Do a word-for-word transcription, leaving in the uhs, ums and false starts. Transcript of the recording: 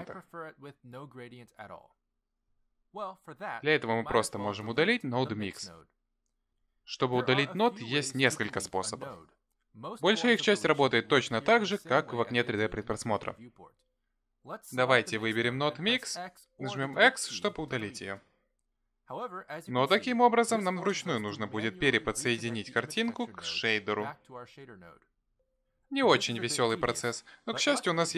Для этого мы просто можем удалить Node Mix. Чтобы удалить нод, есть несколько способов. Большая их часть работает точно так же, как в окне три дэ предпросмотра. Давайте выберем Node Mix, нажмем X, чтобы удалить ее. Но таким образом нам вручную нужно будет переподсоединить картинку к шейдеру. Не очень веселый процесс, но, к счастью, у нас есть